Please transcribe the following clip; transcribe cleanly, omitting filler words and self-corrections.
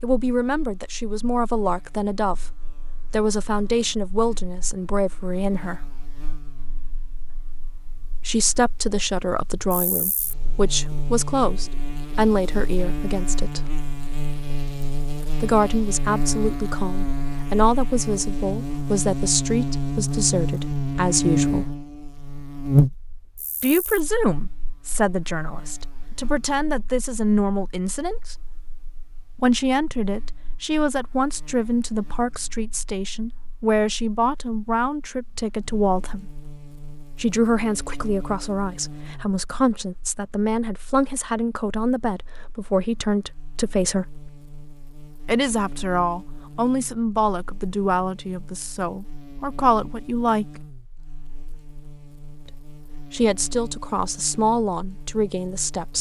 it will be remembered that she was more of a lark than a dove. There was a foundation of wildness and bravery in her. She stepped to the shutter of the drawing room, which was closed, and laid her ear against it. The garden was absolutely calm, and all that was visible was that the street was deserted, as usual. "Do you presume," said the journalist, "to pretend that this is a normal incident?" When she entered it, she was at once driven to the Park Street station, where she bought a round-trip ticket to Waltham. She drew her hands quickly across her eyes, and was conscious that the man had flung his hat and coat on the bed before he turned to face her. "It is, after all, only symbolic of the duality of the soul, or call it what you like." She had still to cross a small lawn to regain the steps